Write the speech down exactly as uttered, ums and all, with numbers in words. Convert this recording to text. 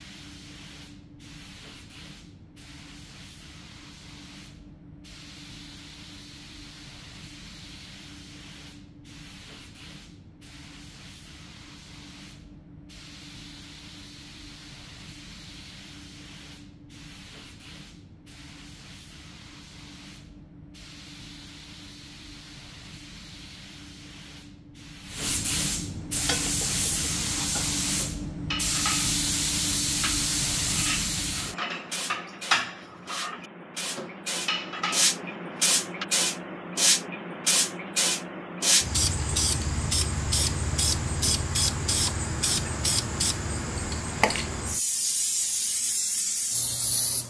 (no speech)